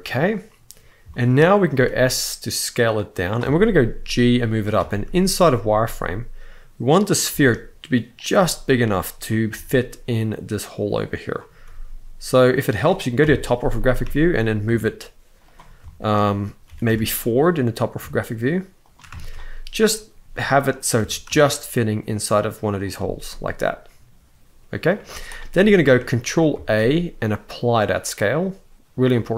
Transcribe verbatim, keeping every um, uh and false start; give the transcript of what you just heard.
Okay. And now we can go S to scale it down, and we're going to go G and move it up. And inside of wireframe, we want the sphere to be just big enough to fit in this hole over here. So if it helps, you can go to your top orthographic view and then move it um, maybe forward in the top orthographic view. Just have it so it's just fitting inside of one of these holes like that. Okay. Then you're going to go Control A and apply that scale. Really important.